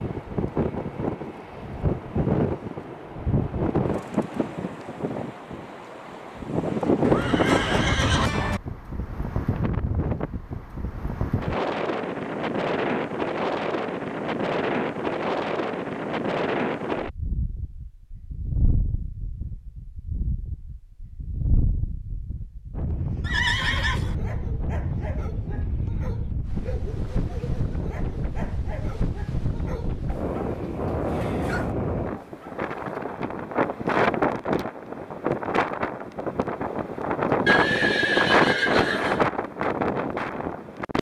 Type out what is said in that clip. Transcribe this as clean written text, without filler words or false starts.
(no speech)